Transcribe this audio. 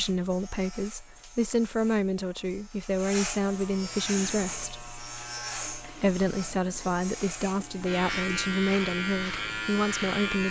of all the papers, listened for a moment or two if there were any sound within the fisherman's rest. Evidently satisfied that this dastardly outrage had remained unheard, he once more opened the